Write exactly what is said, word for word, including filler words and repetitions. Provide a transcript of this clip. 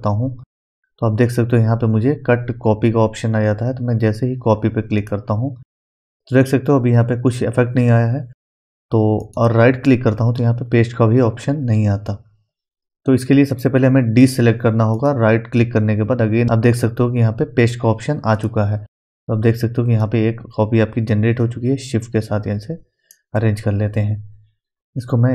करता हूँ तो आप देख सकते हो यहाँ पे मुझे कट कॉपी का ऑप्शन आ जाता है। तो मैं जैसे ही कॉपी पे क्लिक करता हूँ तो देख सकते हो अभी यहाँ पे कुछ इफेक्ट नहीं आया है। तो और राइट क्लिक करता हूँ तो यहाँ पे पेस्ट का भी ऑप्शन नहीं आता। तो इसके लिए सबसे पहले हमें डी सेलेक्ट करना होगा। राइट क्लिक करने के बाद अगेन आप देख सकते हो कि यहाँ पे पेस्ट का ऑप्शन आ चुका है। तो आप देख सकते हो कि यहाँ पे एक कॉपी आपकी जनरेट हो चुकी है। शिफ्ट के साथ यहाँ से अरेंज कर लेते हैं इसको। मैं